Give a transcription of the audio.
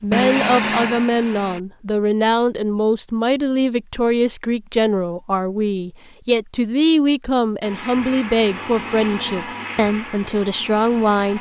Men of Agamemnon, the renowned and most mightily victorious Greek general, are we. Yet to thee we come and humbly beg for friendship. And until the strong wine